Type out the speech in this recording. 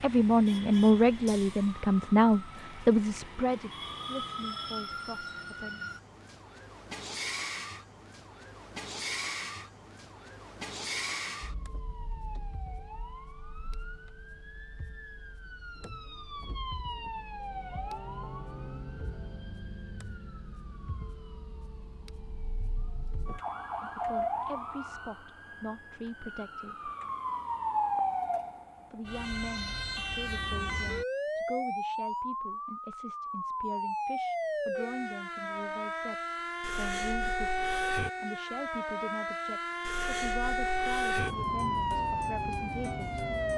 Every morning, and more regularly than it comes now, there was a spread of glistening cold frost hovering. Every spot not tree protected. For the young men who stay with those young to go with the Shell people and assist in spearing fish or drawing them from the river's depths from rule the group. And the Shell people did not object, but were rather proud of the attendance of representatives